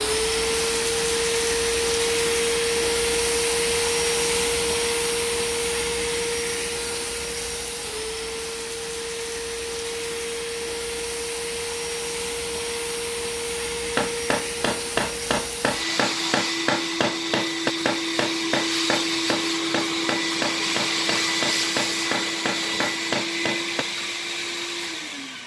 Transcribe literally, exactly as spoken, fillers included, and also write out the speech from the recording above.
(no speech)